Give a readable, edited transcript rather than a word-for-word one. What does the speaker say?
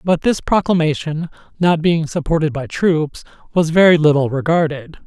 But this proclamation, not being supported by troops, was very little regarded.